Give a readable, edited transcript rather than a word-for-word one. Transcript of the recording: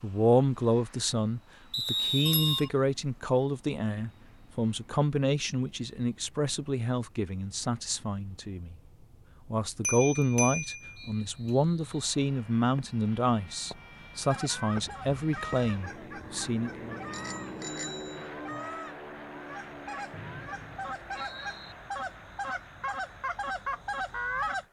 The warm glow of the sun, with the keen, invigorating cold of the air, forms a combination which is inexpressibly health-giving and satisfying to me, whilst the golden light on this wonderful scene of mountain and ice satisfies every claim of scenic.